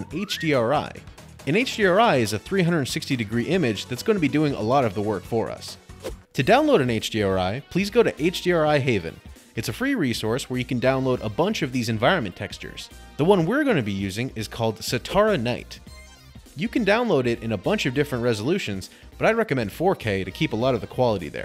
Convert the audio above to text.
HDRI. An HDRI is a 360-degree image that's going to be doing a lot of the work for us. To download an HDRI, please go to HDRI Haven. It's a free resource where you can download a bunch of these environment textures. The one we're going to be using is called Satara Night. You can download it in a bunch of different resolutions, but I'd recommend 4K to keep a lot of the quality there.